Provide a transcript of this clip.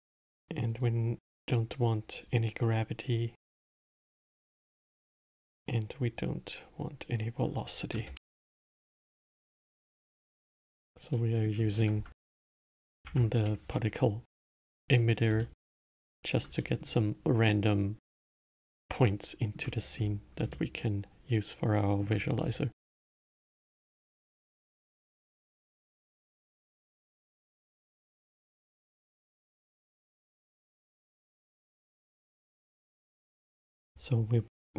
and we don't want any gravity, and we don't want any velocity. So we are using the particle emitter just to get some random points into the scene that we can use for our visualizer. So we